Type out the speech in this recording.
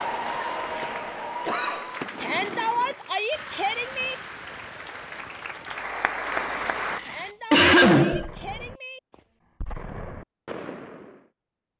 $10? Are you kidding me? $10? Are you kidding me?